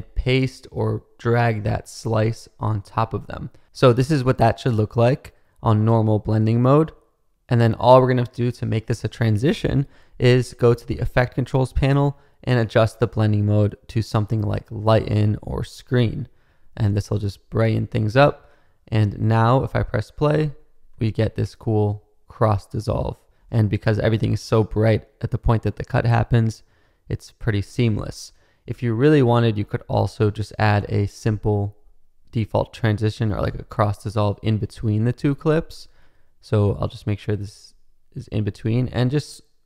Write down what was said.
paste or drag that slice on top of them. So this is what that should look like on normal blending mode. And then all we're gonna have to do to make this a transition is go to the Effect Controls panel and adjust the blending mode to something like lighten or screen. And this will just brighten things up. And now if I press play, we get this cool cross dissolve. And because everything is so bright at the point that the cut happens, it's pretty seamless. If you really wanted, you could also just add a simple default transition or like a cross dissolve in between the two clips. So I'll just make sure this is in between and just